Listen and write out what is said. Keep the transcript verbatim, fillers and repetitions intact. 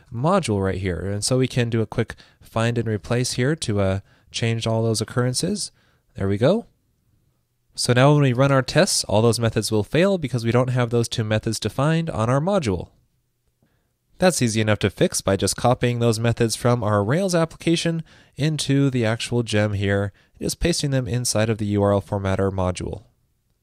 module right here. And so we can do a quick find and replace here to uh, change all those occurrences. There we go. So now when we run our tests, all those methods will fail because we don't have those two methods defined on our module. That's easy enough to fix by just copying those methods from our Rails application into the actual gem here, and just pasting them inside of the U R L formatter module.